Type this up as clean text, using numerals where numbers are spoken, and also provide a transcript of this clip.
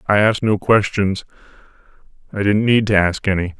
I asked no questions. I didn't need to ask any.